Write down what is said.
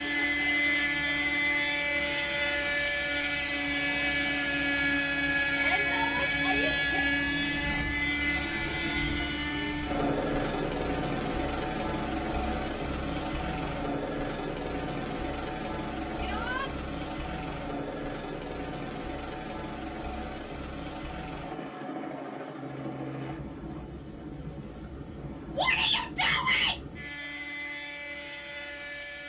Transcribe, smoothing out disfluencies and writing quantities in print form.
What are you doing?